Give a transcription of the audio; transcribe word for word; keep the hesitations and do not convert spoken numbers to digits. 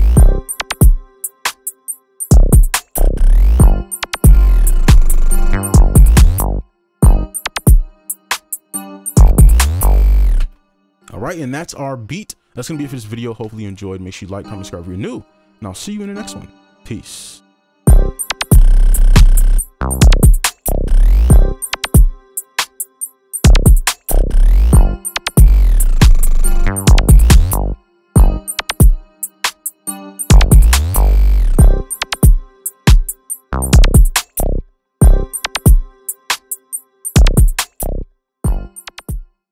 All right, and that's our beat. That's gonna be it for this video. Hopefully you enjoyed. Make sure you like, comment, subscribe if you're new, and I'll see you in the next one. Peace.